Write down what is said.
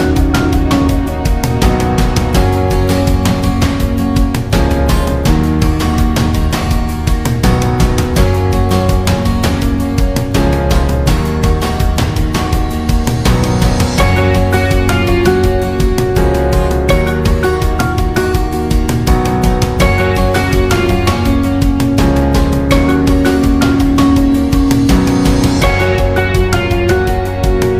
(no speech)